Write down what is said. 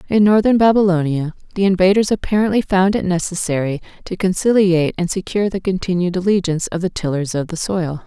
In northern Babylonia, the invaders apparently found it necessary to conciliate and secure the continued allegiance of the tillers of the soil.